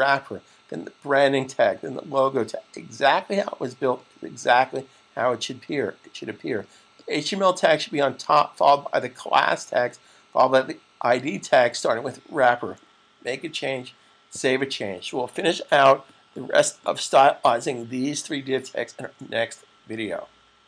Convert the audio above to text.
wrapper, then the branding tag, then the logo tag, exactly how it was built, exactly how it should appear. The HTML tag should be on top, followed by the class tags, followed by the ID tag, starting with wrapper. Make a change, save a change. We'll finish out the rest of stylizing these 3 div tags in our next video.